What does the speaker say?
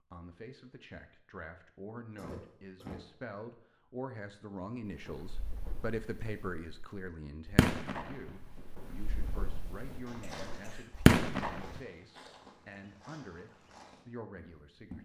on the face of the check, draft, or note is misspelled or has the wrong initials, but if the paper is clearly intended to do, you should first write your name as it appears on the face, and under it, your regular signature.